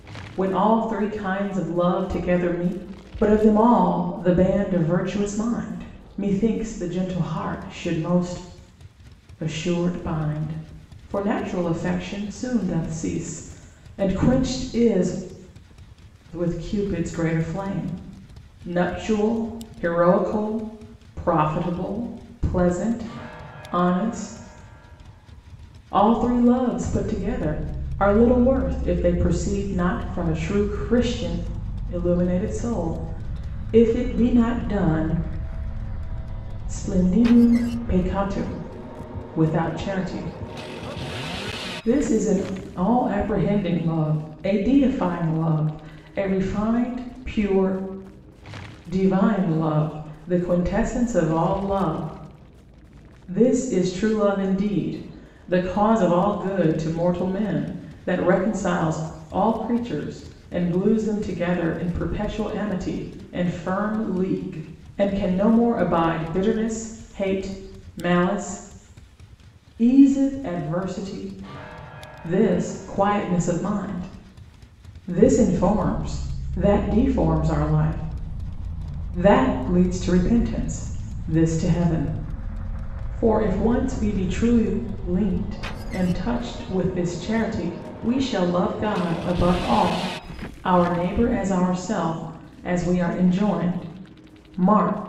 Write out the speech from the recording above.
when all three kinds of love together meet, but of them all the band of virtuous mind, methinks the gentle heart should most assured bind. For natural affection soon doth cease, and quenched is with Cupid's greater flame. Nuptial, heroical, profitable, pleasant, honest, all three loves put together are little worth if they proceed not from a true Christian illuminated soul, if it be not done splendidum peccatum, without charity. This is an all-apprehending love, a deifying love, a refined, pure, divine love, the quintessence of all love. This is true love indeed, the cause of all good to mortal men, that reconciles all creatures and glues them together in perpetual amity and firm league, and can no more abide bitterness, hate, malice, easeth adversity, this quietness of mind. This informs, that deforms our life. That leads to repentance, this to heaven. For if once we be truly linked and touched with this charity, we shall love God above all, our neighbor as ourself, as we are enjoined. Mark